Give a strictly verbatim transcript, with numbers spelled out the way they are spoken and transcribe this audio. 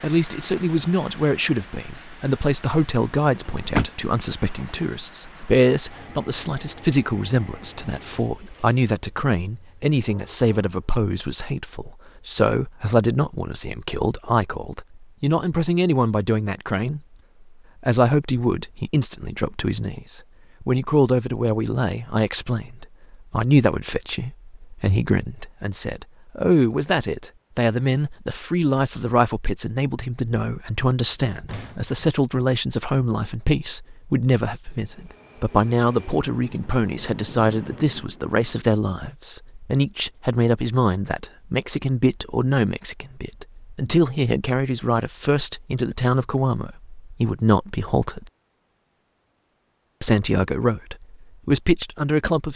At least it certainly was not where it should have been, and the place the hotel guides point out to unsuspecting tourists bears not the slightest physical resemblance to that fort. I knew that to Crane, anything that savoured of a pose was hateful, so, as I did not want to see him killed, I called, "You're not impressing anyone by doing that, Crane." As I hoped he would, he instantly dropped to his knees. When he crawled over to where we lay, I explained. "I knew that would fetch you." And he grinned and said, "Oh, was that it? They are the men the free life of the rifle pits enabled him to know and to understand, as the settled relations of home life and peace would never have permitted." But by now the Puerto Rican ponies had decided that this was the race of their lives, and each had made up his mind that, Mexican bit or no Mexican bit, until he had carried his rider first into the town of Coamo, he would not be halted. Santiago Road was pitched under a clump of